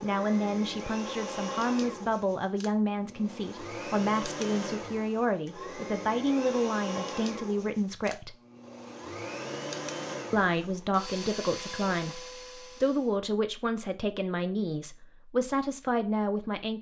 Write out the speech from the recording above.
Now and then she punctured some harmless bubble of a young man's conceit or masculine superiority with a biting little line of daintily written script. The slide was dark and difficult to climb, though the water which once had taken my knees was satisfied now with my ankles.